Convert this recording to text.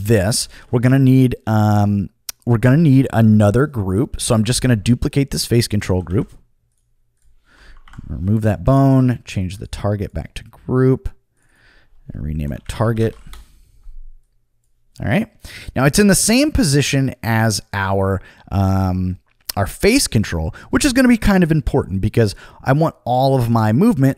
this, we're going to need another group. So I'm just going to duplicate this face control group. Remove that bone, change the target back to group, and rename it target. All right. Now it's in the same position as our face control, which is going to be kind of important because I want all of my movement